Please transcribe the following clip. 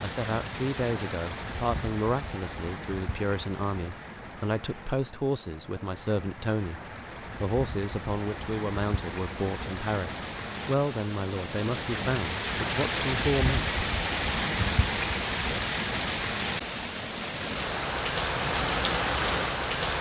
I set out 3 days ago, passing miraculously through the Puritan army, and I took post horses with my servant Tony. The horses upon which we were mounted were bought in Paris. Well then, my lord, they must be found, but what can 4 men?